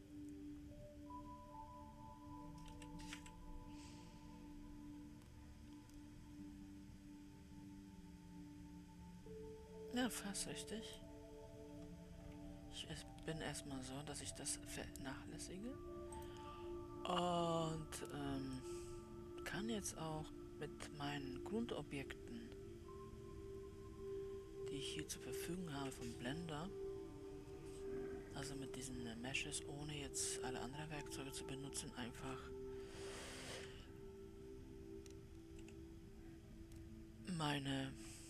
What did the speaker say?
Ja, fast richtig. Ich bin erstmal so, dass ich das vernachlässige. Und kann jetzt auch mit meinen Grundobjekten, die ich hier zur Verfügung habe vom Blender, also mit diesen Meshes, ohne jetzt alle anderen Werkzeuge zu benutzen, einfach meine